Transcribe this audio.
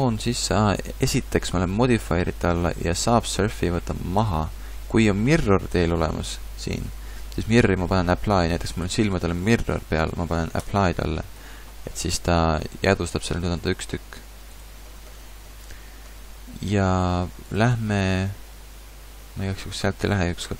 toon sisse, esiteks ma lähen modifier'ite alla ja saab surfi võtan maha. Kui on mirror teil olemas siin, siis mirrori ma panen apply, näiteks mul on silmadel mirror peal, ma panen apply talle, et siis ta jäädvustab selle, nüüd on ta üks tükk. Ja lähme, ma igaks juhuks sealt ei lähe ükskord,